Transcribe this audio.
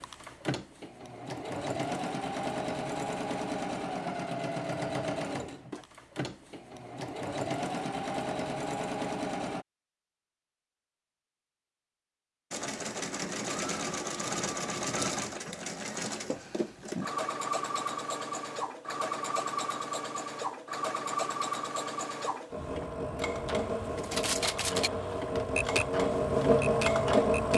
(no speech)